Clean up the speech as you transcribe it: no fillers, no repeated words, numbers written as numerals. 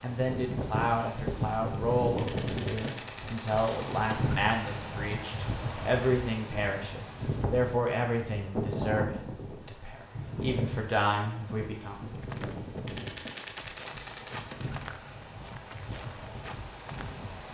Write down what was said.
And then did cloud after cloud roll over the sphere, until at last madness breached. Everything perisheth, therefore everything deserveth to perish. Even for dying have we begun.